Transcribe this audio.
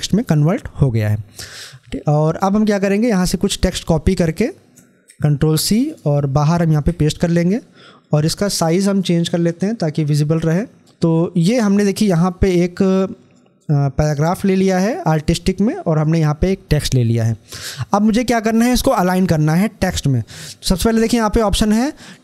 Text में convert हो गया है। और अब हम क्या करेंगे, यहाँ से कुछ टेक्स्ट कॉपी करके Ctrl+C और बाहर हम यहाँ पे पेस्ट कर लेंगे और इसका साइज़ हम चेंज कर लेते हैं ताकि विजिबल रहे। तो ये हमने देखिए यहाँ पे एक पैराग्राफ ले लिया है आर्टिस्टिक में और हमने यहाँ पे एक टेक्स्ट ले लिया है। अब मुझे क्या करना है, इसको अलाइन करना है टेक्स्ट में। सबसे पहले देखिए यहाँ पे ऑप्शन है